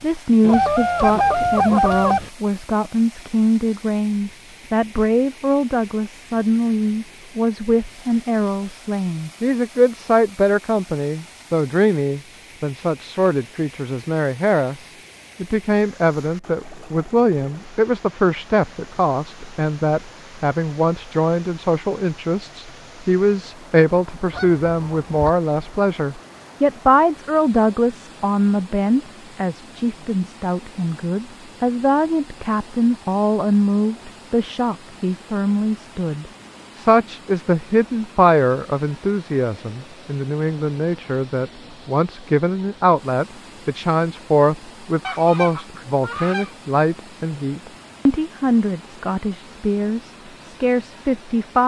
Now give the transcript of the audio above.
This news was brought to Edinburgh, where Scotland's king did reign, that brave Earl Douglas suddenly was with an arrow slain. She's a good sight better company, though dreamy, than such sordid creatures as Mary Harris. It became evident that with William it was the first step that cost, and that, having once joined in social interests, he was able to pursue them with more or less pleasure. Yet bides Earl Douglas on the bench, as chieftain stout and good, as valiant captain all unmoved, the shock he firmly stood. Such is the hidden fire of enthusiasm in the New England nature that, once given an outlet, it shines forth with almost volcanic light and heat. 200 Scottish spears, scarce 55